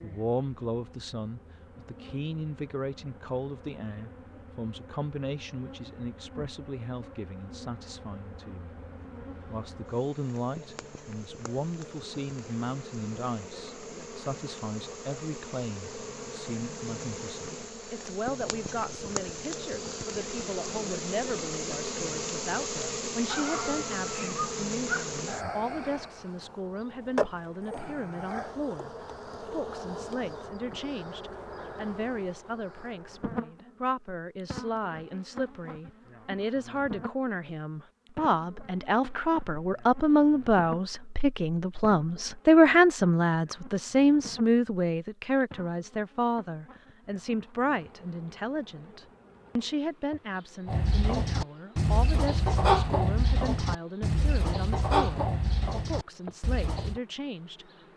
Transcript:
The warm glow of the sun, with the keen invigorating cold of the air, forms a combination which is inexpressibly health-giving and satisfying to you, whilst the golden light in this wonderful scene of mountain and ice satisfies every claim of scenic magnificence. It's well that we've got so many pictures, for the people at home would never believe our stories without them. When she had been absent for meals, all the desks in the schoolroom had been piled in a pyramid on the floor, books and slates interchanged, and various other pranks played. Cropper is sly and slippery, and it is hard to corner him. Bob and Alf Cropper were up among the boughs, picking the plums. They were handsome lads with the same smooth way that characterized their father, and seemed bright and intelligent. When she had been absent at the new tower, all the desks in the schoolroom had been piled in a pyramid on the floor, books and slates interchanged,